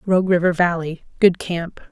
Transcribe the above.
Rogue River Valley, good camp.